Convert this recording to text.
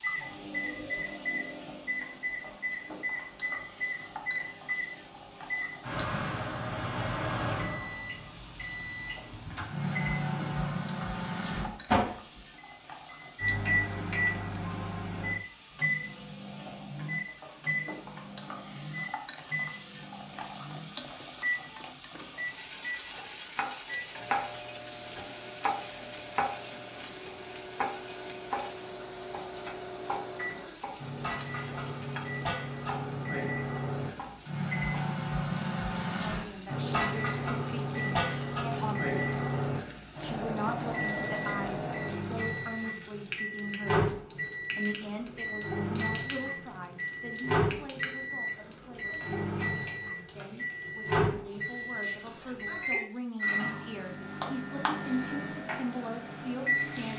She fears defeating on purpose. She would not look into the eyes that were so earnestly seeking hers. In the end, it was with no little pride that he displayed the result of his labor process. Then, with the gleeful words of approval still ringing in his ears, he slipped into its envelope sealed with stamp